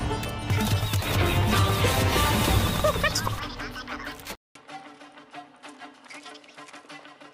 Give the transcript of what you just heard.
(no speech)